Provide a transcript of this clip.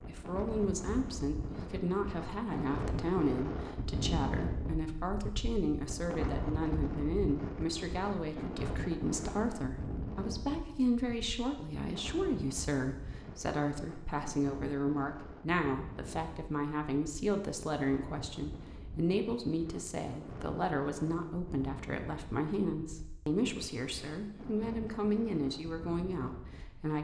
If Roland was absent, he could not have had half the town in to chatter, and if Arthur Channing asserted that none had been in, Mr. Galloway could give credence to Arthur. "I was back again very shortly, I assure you, sir," said Arthur, passing over the remark. "Now, the fact of my having sealed this letter in question enables me to say that the letter was not opened after it left my hands. Hamish was here, sir. You met him coming in as you were going out, and I